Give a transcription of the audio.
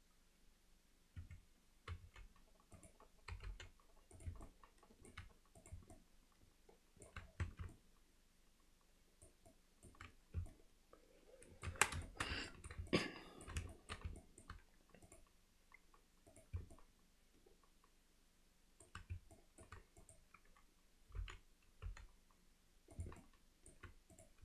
(no speech)